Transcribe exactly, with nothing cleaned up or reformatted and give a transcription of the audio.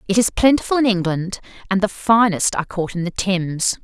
It is plentiful in England, and the finest are caught in the Thames.